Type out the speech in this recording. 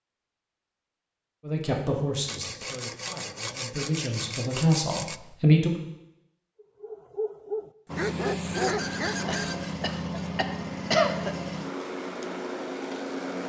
So they kept the horses, carried fire and provisions for the castle, and he took